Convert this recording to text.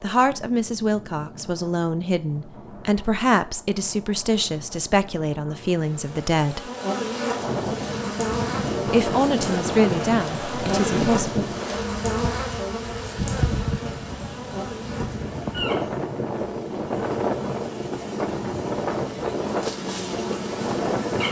The heart of Mrs. Wilcox was alone hidden, and perhaps it is superstitious to speculate on the feelings of the dead. If Oniton is really down, it is impossible.